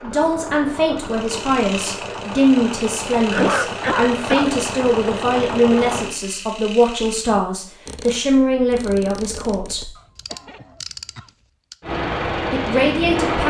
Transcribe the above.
Dons and faint were his fires, dimmed his splendours, and fainter still were the violet luminescences of the watching stars, the shimmering livery of his court. It radiated